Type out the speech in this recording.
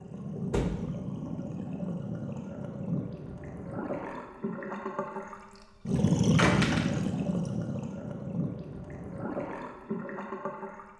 (no speech)